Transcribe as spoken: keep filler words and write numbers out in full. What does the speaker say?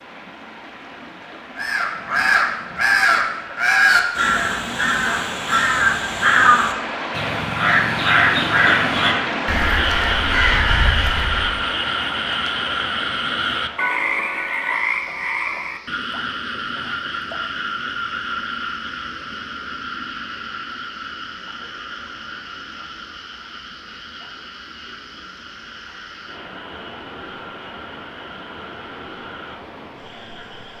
(no speech)